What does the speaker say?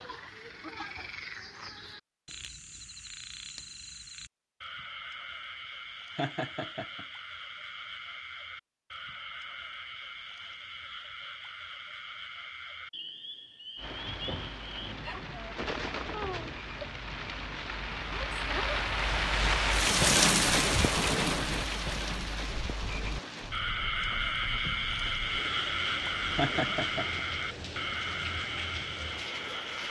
(no speech)